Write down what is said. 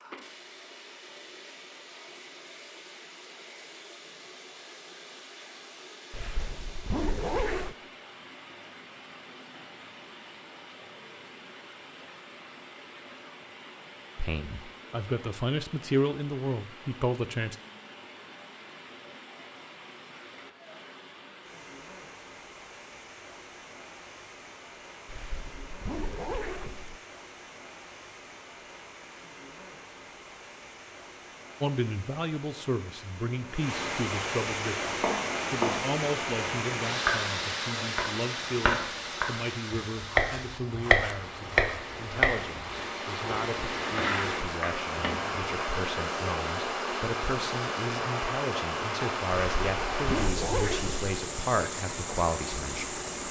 Pain. I've got the finest material in the world, he told the chant. Performed an invaluable service in bringing peace to this troubled district. It was almost like moving back time to see these beloved hills, the mighty river, and the familiar barracks. Intelligence is not a peculiar possession which a person owns, but a person is intelligent insofar as the activities in which he plays a part have the qualities mentioned.